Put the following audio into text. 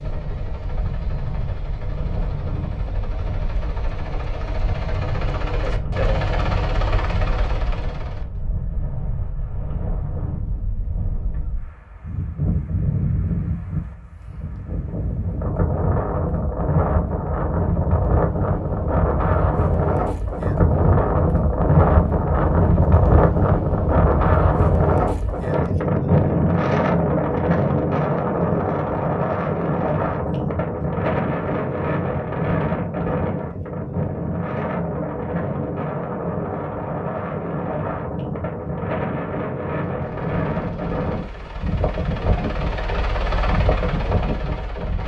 (no speech)